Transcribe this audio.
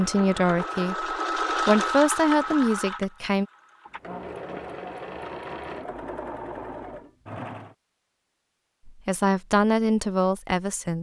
continued Dorothy. When first I heard the music that came as I have done at intervals ever since.